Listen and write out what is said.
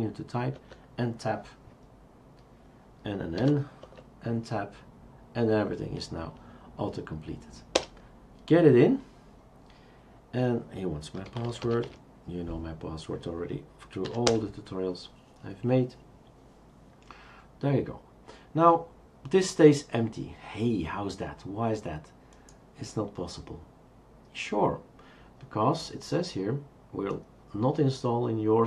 to type and tap NNN and tap, and everything is now auto completed. Get it in, and he wants my password. You know my password already through all the tutorials I've made. There you go. Now this stays empty. Hey, how's that? Why is that? It's not possible. Sure, because it says here, will not install in your